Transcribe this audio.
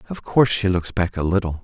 Of course she looks back a little.